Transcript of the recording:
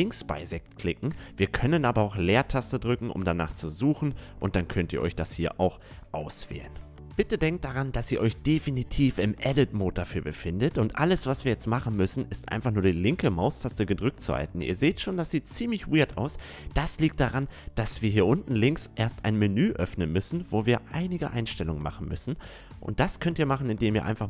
links bei Sekt klicken. Wir können aber auch Leertaste drücken, um danach zu suchen und dann könnt ihr euch das hier auch auswählen. Bitte denkt daran, dass ihr euch definitiv im Edit-Mode dafür befindet und alles, was wir jetzt machen müssen, ist einfach nur die linke Maustaste gedrückt zu halten. Ihr seht schon, das sieht ziemlich weird aus. Das liegt daran, dass wir hier unten links erst ein Menü öffnen müssen, wo wir einige Einstellungen machen müssen. Und das könnt ihr machen, indem ihr einfach